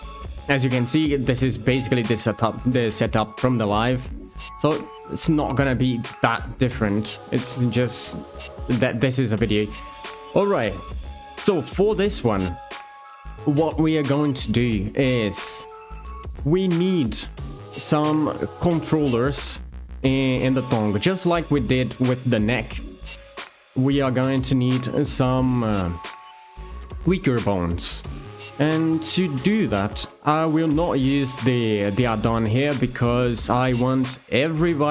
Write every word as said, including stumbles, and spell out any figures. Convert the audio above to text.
As you can see, this is basically the setup, the setup from the live. So it's not gonna be that different. It's just that this is a video. All right. So for this one, what we are going to do is we need some controllers in, in the tongue, just like we did with the neck. We are going to need some uh, weaker bones. And to do that, I will not use the, the add-on here because I want everybody